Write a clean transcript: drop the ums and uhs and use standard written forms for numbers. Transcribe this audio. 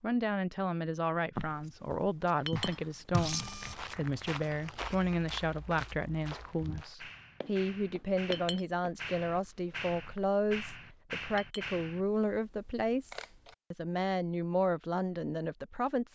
"Run down and tell him it is all right, Franz, or old Dot will think it is stolen," said Mr. Bear, joining in the shout of laughter at Nan's coolness. He who depended on his aunt's generosity for clothes, the practical ruler of the place, as a man knew more of London than of the province,